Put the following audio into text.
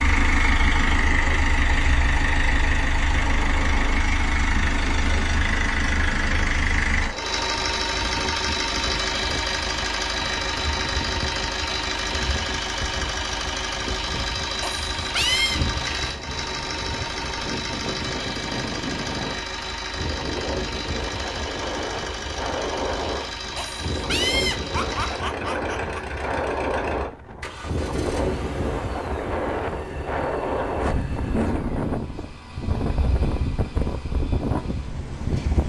(no speech)